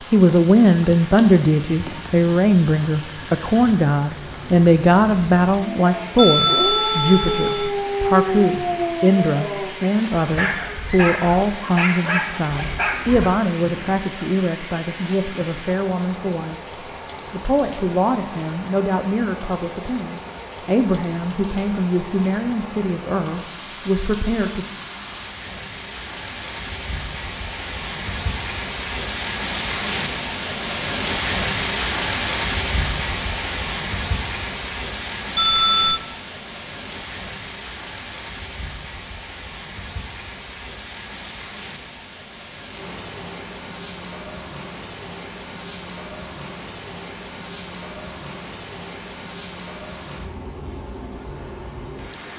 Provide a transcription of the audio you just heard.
He was a wind and thunder deity, a rain-bringer, a corn god, and a god of battle like Thor, Jupiter, Tarku, Indra, and others, who were all sons of the sky. Eabani was attracted to Erech by this gift of a fair woman for wife. The poet who lauded him no doubt mirrored public opinion. Abraham, who came from the Sumerian city of Ur, was prepared to